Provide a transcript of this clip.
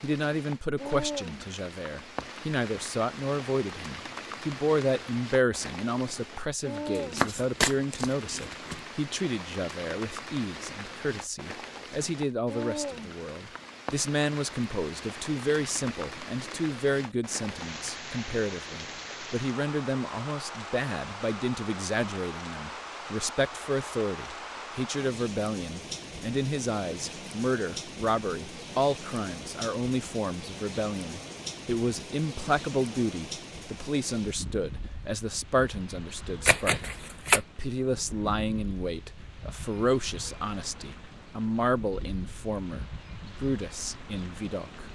He did not even put a question to Javert. He neither sought nor avoided him. He bore that embarrassing and almost oppressive gaze without appearing to notice it. He treated Javert with ease and courtesy, as he did all the rest of the world. This man was composed of two very simple and two very good sentiments, comparatively, but he rendered them almost bad by dint of exaggerating them: respect for authority, hatred of rebellion, and in his eyes, murder, robbery, all crimes are only forms of rebellion. It was implacable duty. The police understood, as the Spartans understood Sparta, a pitiless lying in wait, a ferocious honesty, a marble informer, Brutus in Vidocq.